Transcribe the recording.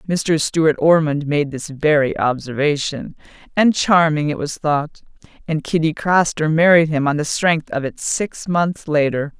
Mr. Stuart Ormond made this very observation, and charming it was thought, and Kitty Craster married him on the strength of it 6 months later.